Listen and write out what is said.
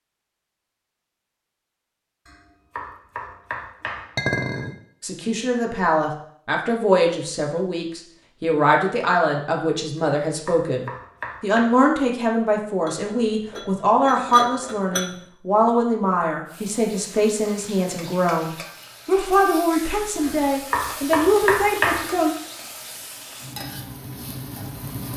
Execution of the Paleth. After a voyage of several weeks, he arrived at the island of which his mother had spoken. The unlearned take heaven by force, and we, with all our heartless learning, wallow in the mire. He sank his face in his hands and groaned. Your father will repent someday, and then you will be thankful to go